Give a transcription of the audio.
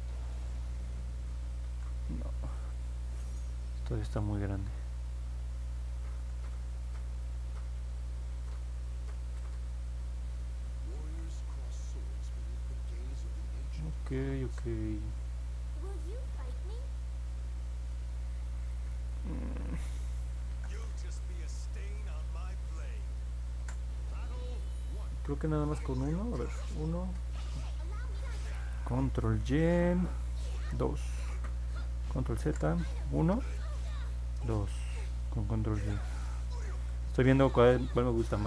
No, esto está muy grande. Ok. Creo que nada más con uno. A ver, 1. Control Y. 2. Control Z. 1. 2. Con control Y. Estoy viendo cuál me gusta más.